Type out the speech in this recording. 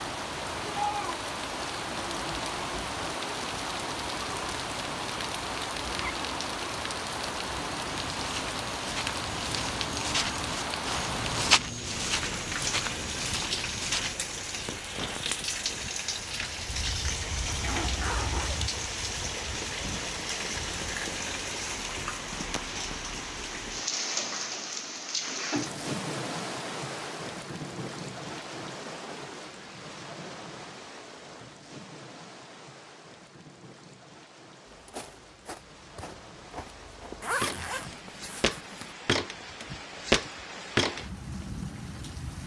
(no speech)